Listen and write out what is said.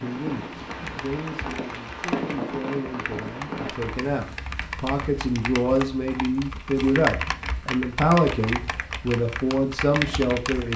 Take it out. Pockets and drawers maybe fit it up. And the Pelican, with afford some shelter